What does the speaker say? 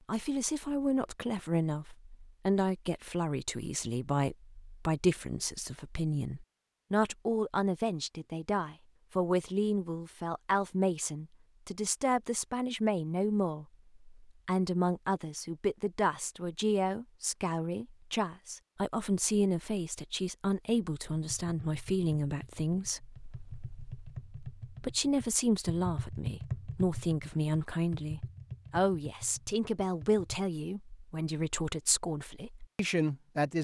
I feel as if I were not clever enough, and I get flurried too easily by differences of opinion. Not all unavenged did they die, for with Leanwool fell Alf Mason to disturb the Spanish Main no more, and among others who bit the dust were Geo, Scowry, Chas. I often see in her face that she's unable to understand my feeling about things. But she never seems to laugh at me, nor think of me unkindly. "Oh yes, Tinker Bell will tell you," Wendy retorted scornfully. "That is